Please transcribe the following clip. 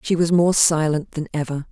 She was more silent than ever.